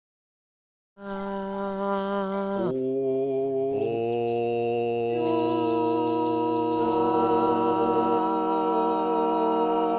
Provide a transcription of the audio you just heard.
(no speech)